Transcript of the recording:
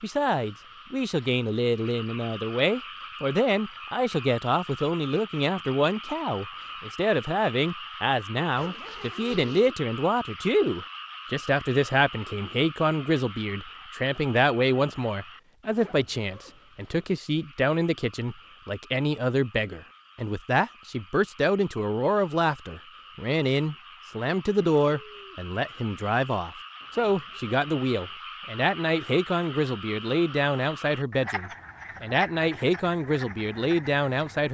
Besides, we shall gain a little in another way, for then I shall get off with only looking after one cow, instead of having, as now, to feed and litter and water too." Just after this happened came Hacon Grizzlebeard, tramping that way once more, as if by chance, and took his seat down in the kitchen like any other beggar. And with that she burst out into a roar of laughter, ran in, slammed to the door, and let him drive off. So she got the wheel, and at night Hacon Grizzlebeard laid down outside her bedroom.